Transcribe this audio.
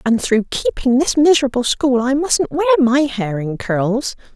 And through keeping this miserable school, I mustn't wear my hair in curls.